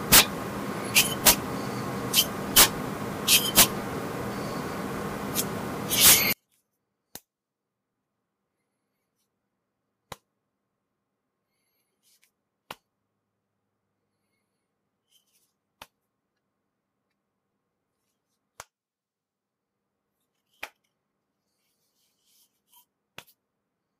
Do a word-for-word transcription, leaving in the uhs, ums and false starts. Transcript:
(no speech)